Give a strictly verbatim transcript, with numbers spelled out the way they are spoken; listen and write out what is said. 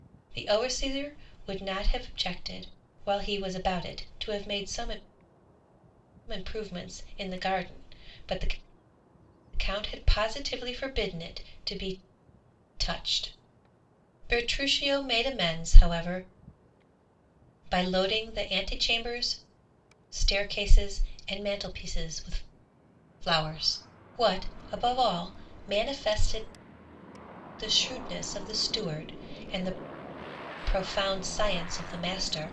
The overseer would not have objected, while he was about it, to have made some improvements in the garden, but the Count had positively forbidden it to be touched. Bertuccio made amends, however, by loading the antechambers, staircases, and mantelpieces with flowers. What, above all, manifested the shrewdness of the steward and the profound science of the master